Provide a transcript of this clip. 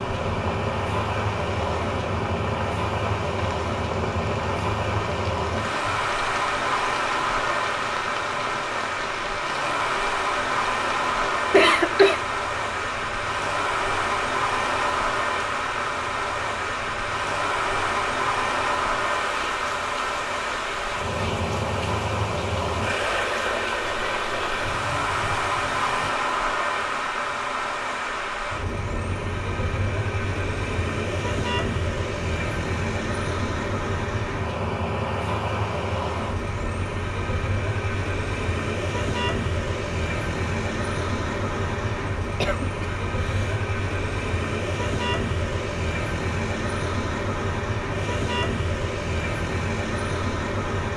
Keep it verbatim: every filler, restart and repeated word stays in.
(no speech)